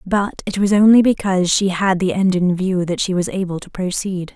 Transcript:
but it was only because she had the end in view that she was able to proceed.